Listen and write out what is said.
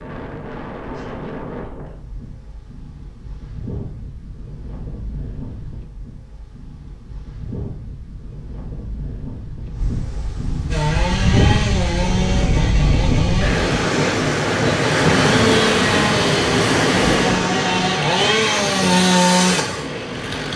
(no speech)